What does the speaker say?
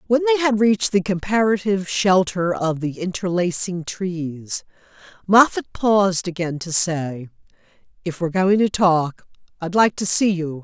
When they had reached the comparative shelter of the interlacing trees, Moffat paused again to say, "If we're going to talk, I'd like to see you